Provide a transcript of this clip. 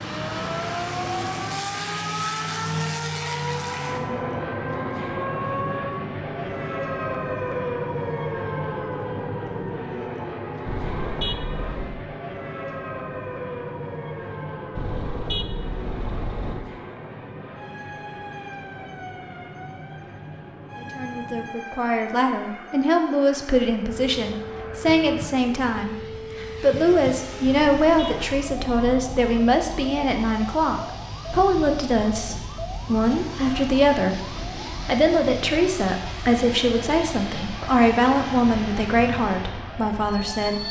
Returned with the required ladder, and helped Louis put it in position, saying at the same time, "But, Louis, you know well that Teresa told us that we must be in at 9 o'clock." Polly looked at us, one after the other, and then looked at Teresa as if she would say something. "You are a valiant woman with a great heart," my father said.